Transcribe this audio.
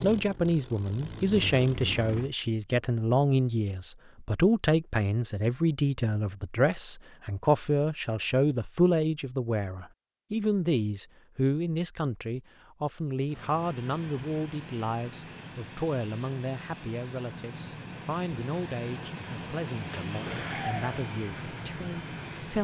No Japanese woman is ashamed to show that she is getting along in years, but all take pains that every detail of the dress and coiffure shall show the full age of the wearer. Even these, who in this country often lead hard and unrewarded lives of toil among their happier relatives, find in old age a pleasanter lot than that of youth.